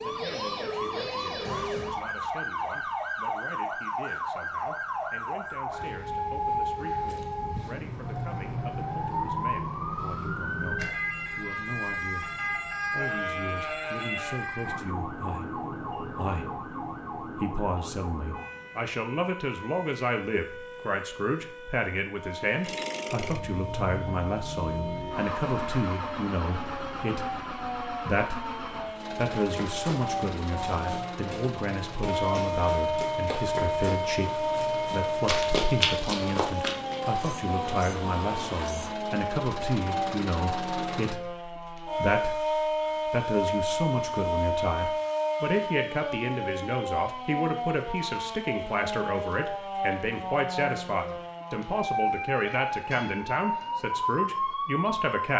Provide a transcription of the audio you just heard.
Again, she read the address. It was not a study one, but read it he did somehow, and went downstairs to open the street door, ready for the coming of the Poulterer's mail. Boy, you don't know. You have no idea. All these years, living so close to you, He paused suddenly. I shall love it as long as I live, cried Scrooge, patting it with his hand. I thought you looked tired when I last saw you, and a cup of tea, you know, that does you so much good when you're tired. Then old Grannis put his arm about her, and kissed her faded cheek, that flushed pink upon the instant. I thought you looked tired when I last saw you, and a cup of tea, you know, that does you so much good when you're tired. But if he had cut the end of his nose off, he would have put a piece of sticking plaster over it, and been quite satisfied. It's impossible to carry that to Camden Town, said Scrooge. You must have a cab.